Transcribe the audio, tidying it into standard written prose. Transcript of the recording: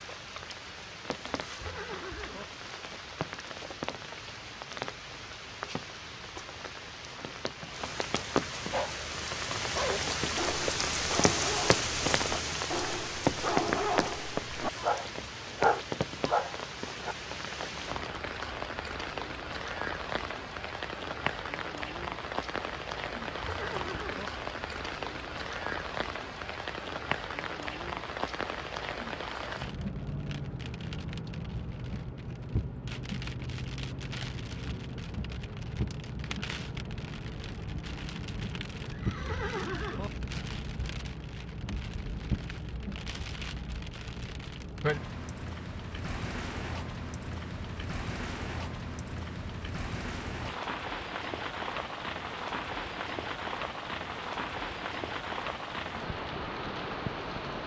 Good.